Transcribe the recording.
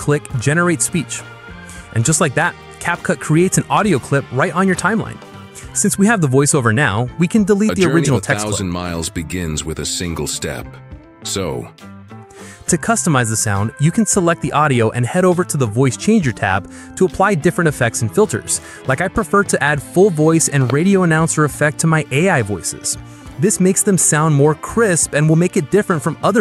click Generate Speech. And just like that, CapCut creates an audio clip right on your timeline. Since we have the voiceover now, we can delete the original text clip. A journey of 1,000 miles begins with a single step. So, to customize the sound, you can select the audio and head over to the Voice Changer tab to apply different effects and filters. Like I prefer to add full voice and radio announcer effect to my AI voices. This makes them sound more crisp and will make it different from other